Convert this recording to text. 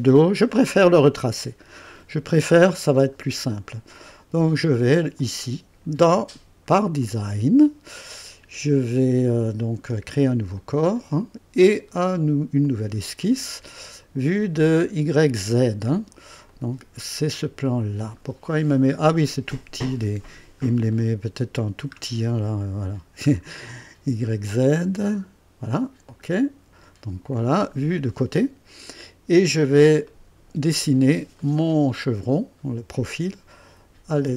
de haut, je préfère le retracer. Ça va être plus simple. Donc je vais ici, par Design, je vais donc créer un nouveau corps et une nouvelle esquisse, vue de YZ. Donc c'est ce plan-là. Pourquoi il me met... Ah oui, c'est tout petit, il me les met peut-être en tout petit, là, voilà. YZ, voilà, ok. Donc voilà, vue de côté. Et je vais dessiner mon chevron, le profil, à l'aide